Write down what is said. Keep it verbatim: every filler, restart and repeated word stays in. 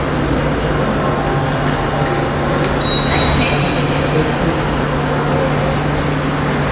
(no speech)